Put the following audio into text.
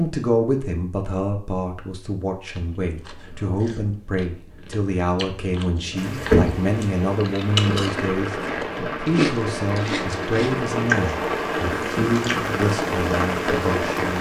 to go with him, but her part was to watch and wait, to hope and pray, till the hour came when she, like many another woman in those days, would prove herself as brave as a man, and freely risk her life, devotion,